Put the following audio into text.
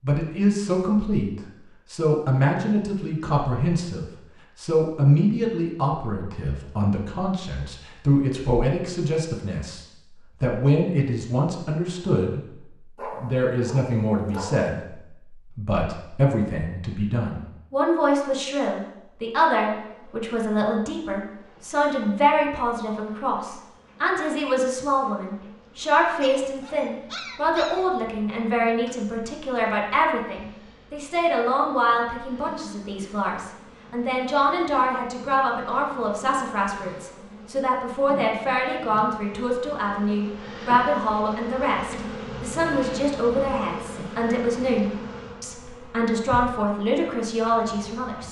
but it is so complete, so imaginatively comprehensive, so immediately operative on the conscience through its poetic suggestiveness, that when it is once understood, there is nothing more to be said, but everything to be done. One voice was shrill, the other, which was a little deeper, sounded very positive and cross. Aunt Izzy was a small woman, sharp-faced and thin, rather old-looking and very neat and particular about everything. They stayed a long while picking bunches of these flowers, and then John and Dara had to grab up an armful of sassafras roots, so that before they had fairly gone through Toadstool Avenue, Rabbit Hall and the rest, the sun was just over their heads, and it was noon, and has drawn forth ludicrous eulogies from others.